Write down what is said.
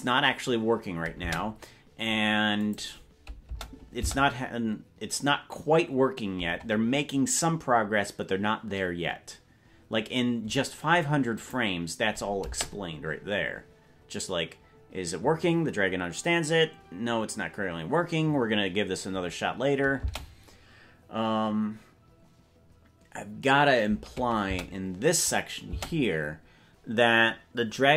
not actually working right now, and it's not quite working yet. They're making some progress, but they're not there yet. Like in just 500 frames, that's all explained right there. Just like, is it working? The dragon understands it. No, it's not currently working. We're gonna give this another shot later. I've gotta imply in this section here that the dragon